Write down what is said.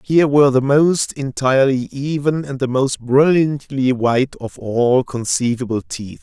Here were the most entirely even and the most brilliantly white of all conceivable teeth.